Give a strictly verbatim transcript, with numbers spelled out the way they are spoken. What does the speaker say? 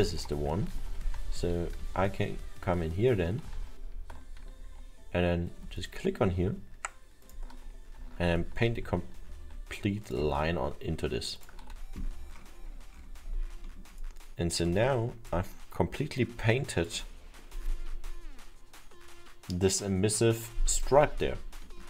This is the one. So I can come in here then, and then just click on here and paint a complete line on into this. And so now I've completely painted this emissive stripe there.